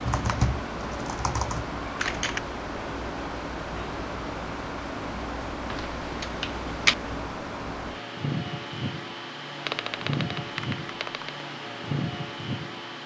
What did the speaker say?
(no speech)